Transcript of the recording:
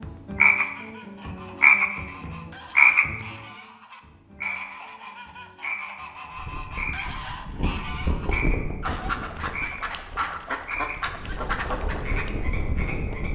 (no speech)